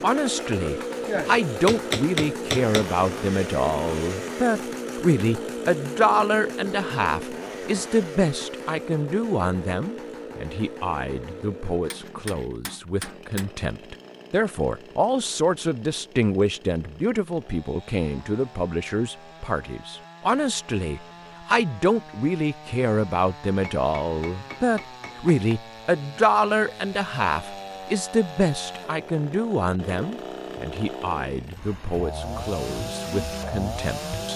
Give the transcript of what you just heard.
Honestly, I don't really care about them at all. But really, $1.50 is the best I can do on them. And he eyed the poet's clothes with contempt. Therefore, all sorts of distinguished and beautiful people came to the publisher's parties. Honestly, I don't really care about them at all. But really, $1.50 is the best I can do on them. And he eyed the poet's clothes with contempt.